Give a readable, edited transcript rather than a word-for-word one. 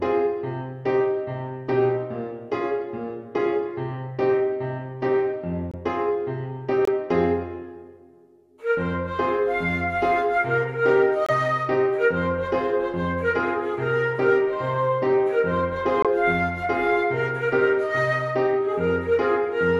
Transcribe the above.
(no speech)